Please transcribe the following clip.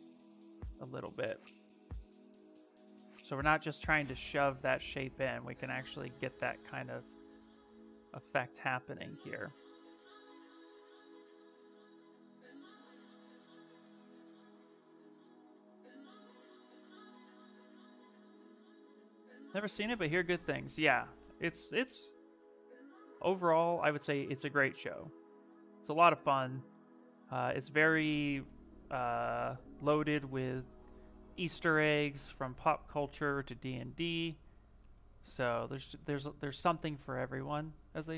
a little bit. So we're not just trying to shove that shape in. We can actually get that kind of effect happening here. Never seen it, but hear good things. Yeah, it's overall, I would say it's a great show. It's a lot of fun. It's very loaded with Easter eggs from pop culture to D&D. So there's something for everyone, as they